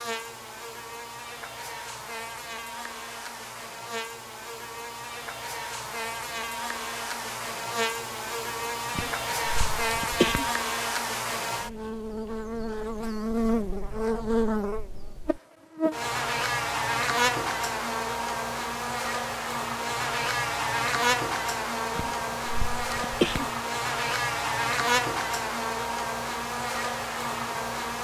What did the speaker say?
(no speech)